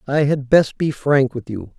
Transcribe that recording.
I had best be frank with you.